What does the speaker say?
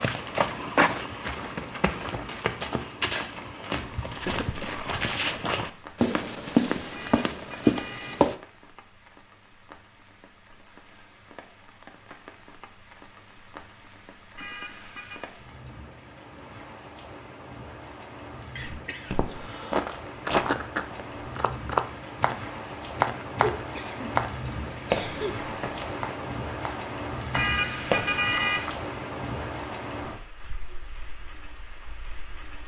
(no speech)